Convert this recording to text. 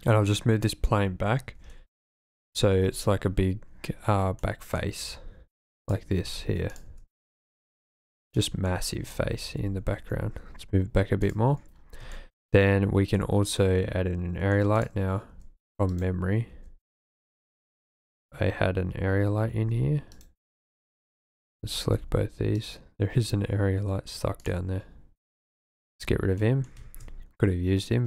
And I'll just move this plane back. So it's like a big back face, like this here. Just massive face in the background. Let's move it back a bit more. Then we can also add in an area light. Now from memory, I had an area light in here. Let's select both these. There is an area light stuck down there. Let's get rid of him. Could have used him.